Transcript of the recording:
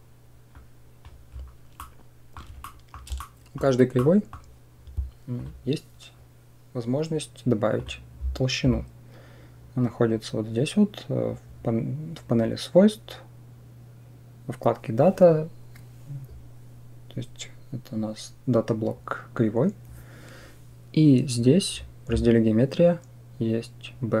У каждой кривой есть возможность добавить толщину. Она находится вот здесь вот, в панели свойств, во вкладке дата. То есть это у нас дата-блок кривой. И здесь в разделе геометрия есть B